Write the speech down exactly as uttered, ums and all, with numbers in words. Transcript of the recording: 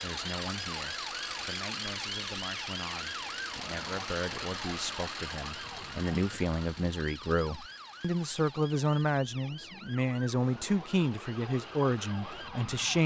There's no one here. The night noises of the marsh went on. Never a bird or beast spoke to him, and the new feeling of misery grew. In the circle of his own imaginings, man is only too keen to forget his origin and to shame